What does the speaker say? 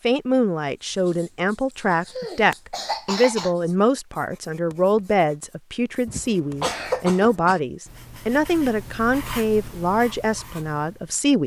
Faint moonlight showed an ample tract of deck, invisible in most parts under rolled beds of putrid seaweed and no bodies, and nothing but a concave, large esplanade of seaweed.